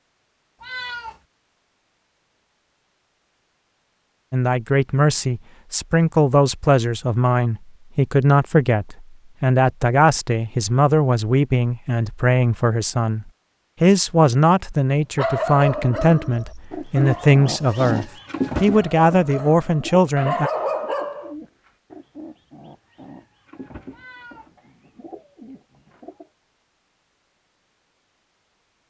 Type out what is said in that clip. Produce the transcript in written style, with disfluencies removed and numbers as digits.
In thy great mercy, sprinkle those pleasures of mine he could not forget. And at Tagaste his mother was weeping and praying for her son. His was not the nature to find contentment in the things of earth. He would gather the orphan children